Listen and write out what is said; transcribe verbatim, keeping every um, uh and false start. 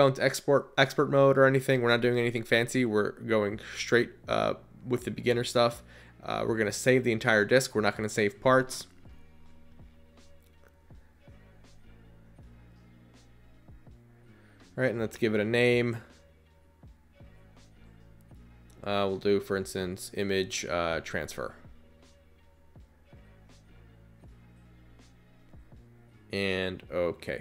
don't export expert mode or anything. We're not doing anything fancy. We're going straight uh, with the beginner stuff. Uh, we're going to save the entire disk. We're not going to save parts. All right, and let's give it a name. Uh, we'll do, for instance, image uh, transfer. And okay.